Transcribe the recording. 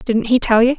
Didn't he tell you?